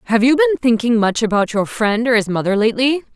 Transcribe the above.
Have you been thinking much about your friend or his mother lately?